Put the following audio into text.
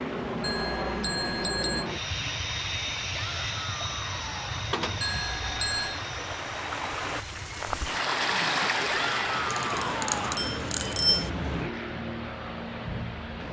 (no speech)